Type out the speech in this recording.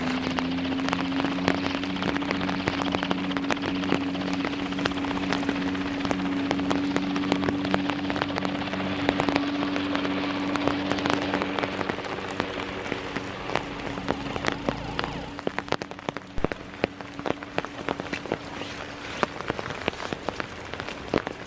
(no speech)